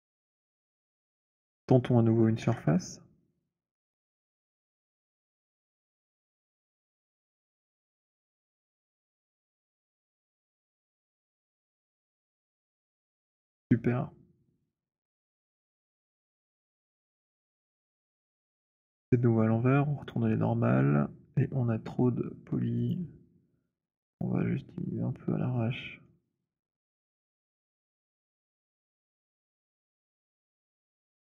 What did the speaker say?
Tentons à nouveau une surface. Super. C'est de nouveau à l'envers, on retourne à les normales, et on a trop de poly. On va juste diminuer un peu à l'arrache.